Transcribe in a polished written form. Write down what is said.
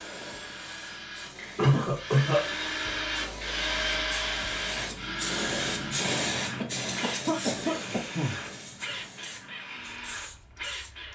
(no speech)